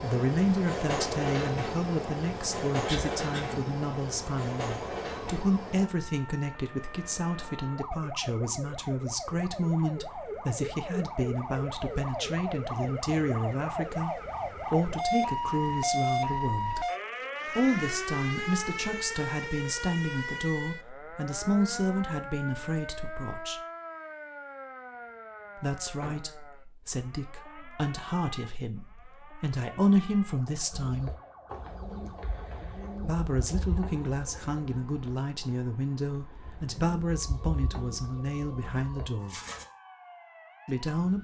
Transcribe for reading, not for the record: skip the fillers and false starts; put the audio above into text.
The remainder of that day and the whole of the next were a busy time for the noble Spaniel, to whom everything connected with Kit's outfit and departure was matter of as great moment as if he had been about to penetrate into the interior of Africa or to take a cruise round the world. All this time Mr. Chuckster had been standing at the door, and the small servant had been afraid to approach. "That's right," said Dick, "and hearty of him, and I honour him from this time." Barbara's little looking-glass hung in a good light near the window, and Barbara's bonnet was on a nail behind the door. "Be down